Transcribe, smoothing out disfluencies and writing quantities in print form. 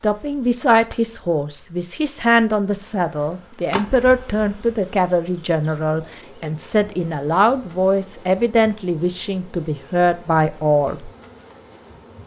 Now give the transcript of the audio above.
Stopping beside his horse, with his hand on the saddle, the Emperor turned to the cavalry general and said in a loud voice, evidently wishing to be heard by all.